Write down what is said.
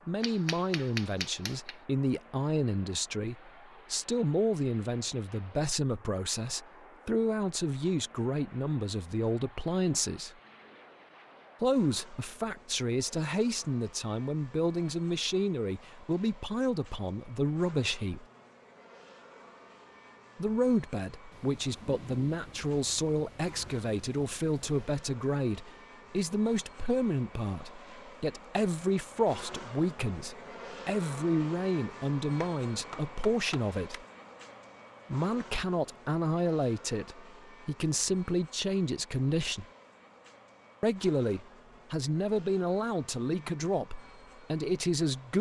Many minor inventions in the iron industry, still more the invention of the Bessemer process, threw out of use great numbers of the old appliances. Close a factory is to hasten the time when buildings and machinery will be piled upon the rubbish heap. The roadbed, which is but the natural soil excavated or filled to a better grade, is the most permanent part, yet every frost weakens, every rain undermines a portion of it. Man cannot annihilate it, he can simply change its condition. Regularly has never been allowed to leak a drop, and it is as good